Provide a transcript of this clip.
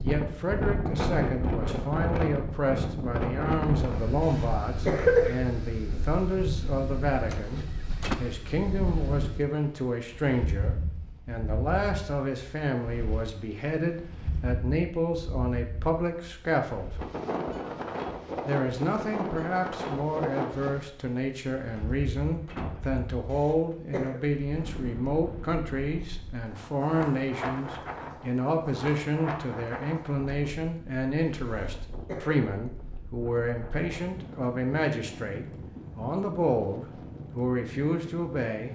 Yet Frederick II was finally oppressed by the arms of the Lombards and the thunders of the Vatican. His kingdom was given to a stranger, and the last of his family was beheaded at Naples on a public scaffold. There is nothing perhaps more adverse to nature and reason than to hold in obedience remote countries and foreign nations in opposition to their inclination and interest. Freemen who were impatient of a magistrate on the bold, who refused to obey,